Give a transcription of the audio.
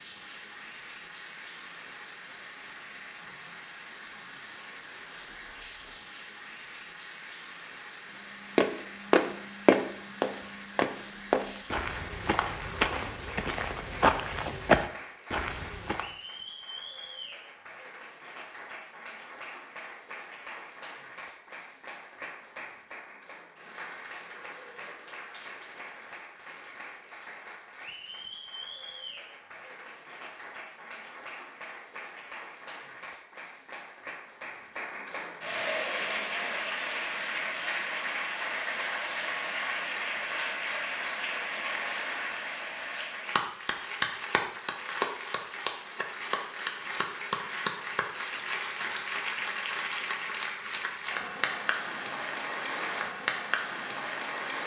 (no speech)